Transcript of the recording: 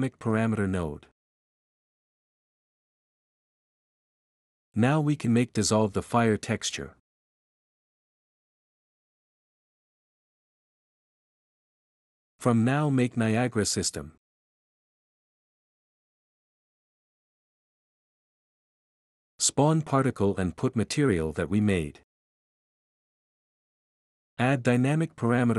parameter node. Now we can make dissolve the fire texture. From now make Niagara system. Spawn particle and put material that we made. Add dynamic parameter